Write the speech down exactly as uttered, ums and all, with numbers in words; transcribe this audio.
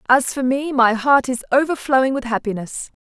As for me, my heart is overflowing with happiness.